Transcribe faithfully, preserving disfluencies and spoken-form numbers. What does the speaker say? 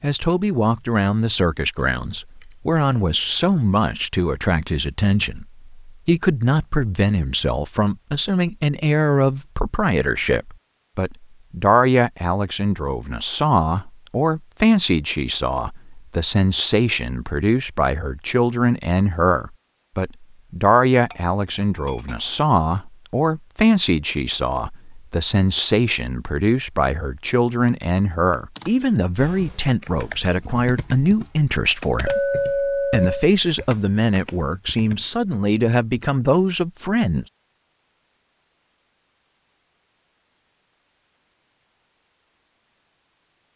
As Toby walked around the circus grounds, whereon was so much to attract his attention, he could not prevent himself from assuming an air of proprietorship. But Darya Alexandrovna saw, or fancied she saw, the sensation produced by her children and her. But Darya Alexandrovna saw, or fancied she saw, the sensation produced by her children and her. Even the very tent ropes had acquired a new interest for him, and the faces of the men at work seemed suddenly to have become those of friends.